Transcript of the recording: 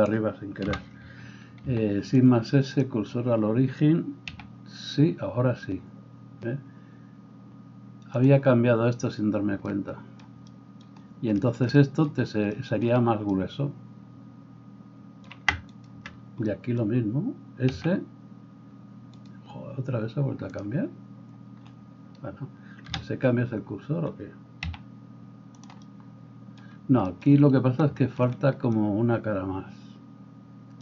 arriba sin querer. Sin más S, cursor al origen. Sí, ahora sí. Había cambiado esto sin darme cuenta. Y entonces esto sería más grueso. Y aquí lo mismo. S. Joder, otra vez se ha vuelto a cambiar. Bueno, ¿se cambia el cursor o qué? No, aquí lo que pasa es que falta como una cara más.